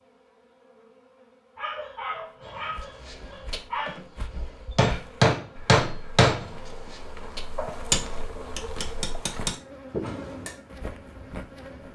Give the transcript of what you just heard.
(no speech)